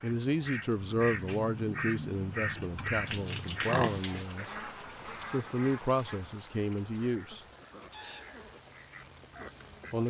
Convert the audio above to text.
It is easy to observe the large increase in investment of capital in flouring mills since the new processes came into use. On the